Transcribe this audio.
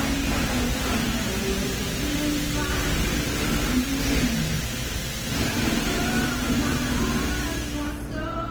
(no speech)